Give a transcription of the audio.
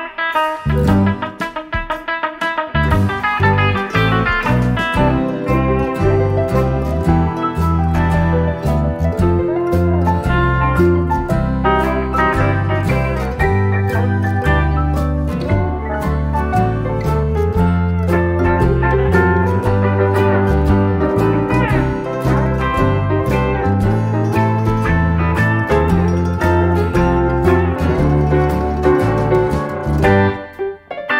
(no speech)